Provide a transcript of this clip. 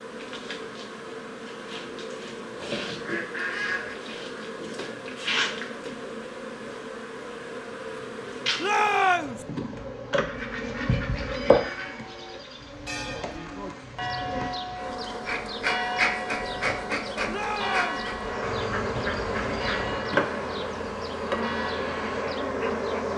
(no speech)